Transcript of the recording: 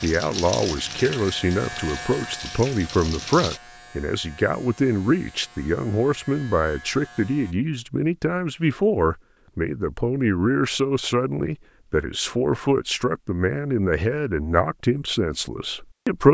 The outlaw was careless enough to approach the pony from the front, and as he got within reach, the young horseman, by a trick that he had used many times before, made the pony rear so suddenly that his forefoot struck the man in the head and knocked him senseless.